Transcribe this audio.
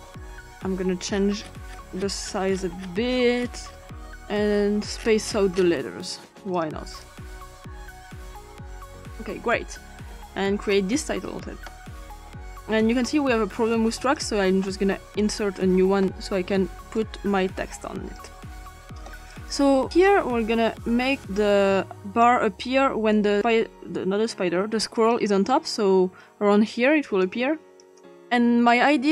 I'm gonna change the size a bit and space out the letters. Why not? Okay, great. And create this title tab. And you can see we have a problem with tracks, so I'm just gonna insert a new one so I can put my text on it. So here we're gonna make the bar appear when the squirrel is on top, so around here it will appear. And my idea